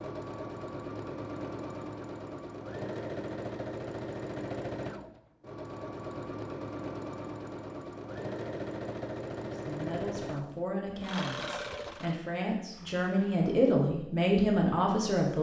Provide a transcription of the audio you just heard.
Medals from foreign academies, and France, Germany, and Italy made him an officer of the